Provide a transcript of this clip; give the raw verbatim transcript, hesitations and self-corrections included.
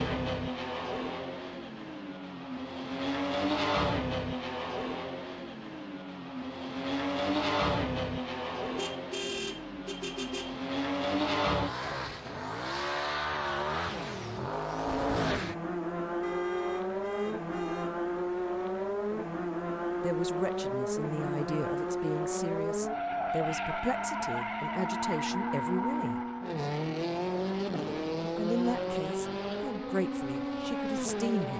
There was wretchedness in the idea of its being serious. There was perplexity and agitation every way. And in that case, how gratefully she could esteem him.